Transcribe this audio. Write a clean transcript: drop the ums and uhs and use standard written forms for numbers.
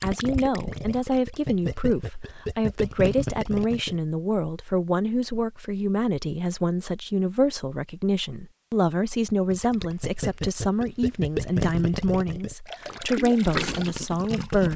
As you know, and as I have given you proof, I have the greatest admiration in the world for one whose work for humanity has won such universal recognition. The lover sees no resemblance except to summer evenings and diamond mornings, to rainbows and the song of birds.